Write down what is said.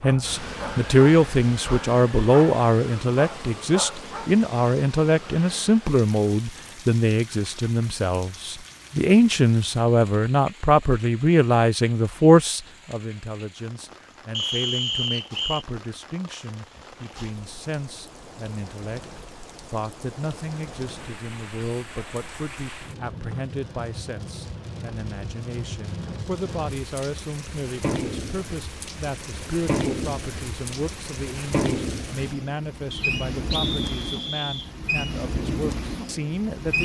Hence, material things which are below our intellect exist in our intellect in a simpler mode than they exist in themselves. The ancients, however, not properly realizing the force of intelligence and failing to make the proper distinction between sense and intellect, thought that nothing existed in the world but what could be apprehended by sense and imagination, for the bodies are assumed merely for this purpose, that the spiritual properties and works of the angels may be manifested by the properties of man and of his works. Seen that the